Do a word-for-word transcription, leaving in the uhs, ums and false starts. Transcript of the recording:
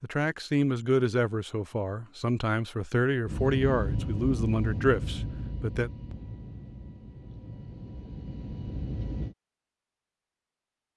The tracks seem as good as ever so far. Sometimes for thirty or forty yards we lose them under drifts, but that